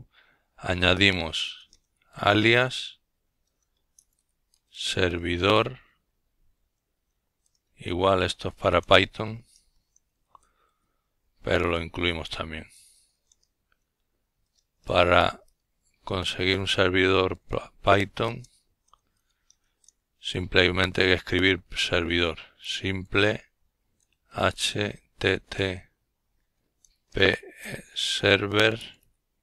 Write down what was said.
añadimos alias servidor, igual esto es para Python, pero lo incluimos también. Para conseguir un servidor Python, simplemente hay que escribir servidor, simple http server